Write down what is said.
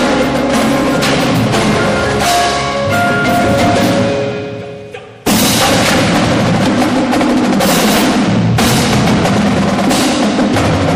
(no speech)